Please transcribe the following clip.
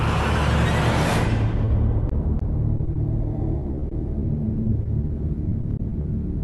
(no speech)